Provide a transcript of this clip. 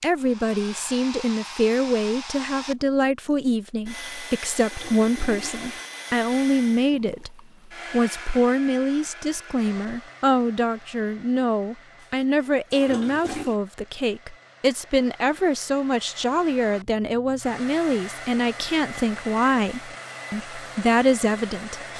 Everybody seemed in a fair way to have a delightful evening, except one person. I only made it, was poor Millie's disclaimer. "Oh, doctor, no. I never ate a mouthful of the cake. It's been ever so much jollier than it was at Millie's, and I can't think why." "That is evident,"